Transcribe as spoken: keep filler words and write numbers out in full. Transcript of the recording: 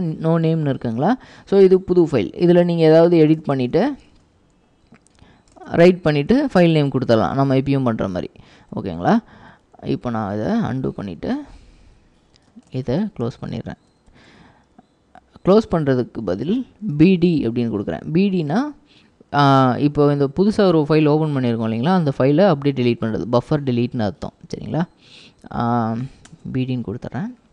No நேம்னு இருக்குங்களா. So இது புது ஃபைல். இதில் நீங்கள் ஏதாவது எடிட் பண்ணிவிட்டு ரைட் பண்ணிவிட்டு ஃபைல் நேம் கொடுத்துடலாம், நம்ம எப்பயும் பண்ணுற மாதிரி. ஓகேங்களா. இப்போ நான் இதை அன்டூ பண்ணிவிட்டு இதை க்ளோஸ் பண்ணிடுறேன். க்ளோஸ் பண்ணுறதுக்கு பதில் பிடி அப்படின்னு கொடுக்குறேன். பிடினா இப்போ இந்த புதுசாக ஒரு ஃபைல் ஓப்பன் பண்ணியிருக்கோம் இல்லைங்களா, அந்த ஃபைலை அப்படியே டெலீட் பண்ணுறது, பஃபர் டெலீட்னு அர்த்தம். சரிங்களா. பிடின்னு கொடுத்துட்றேன்.